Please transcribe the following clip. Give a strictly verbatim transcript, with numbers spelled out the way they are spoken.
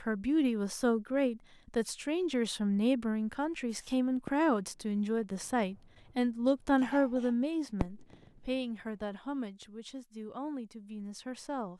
Her beauty was so great that strangers from neighboring countries came in crowds to enjoy the sight, and looked on her with amazement, paying her that homage which is due only to Venus herself.